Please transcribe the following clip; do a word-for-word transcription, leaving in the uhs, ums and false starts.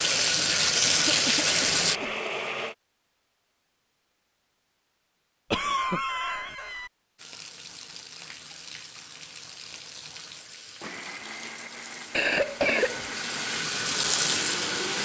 (no speech)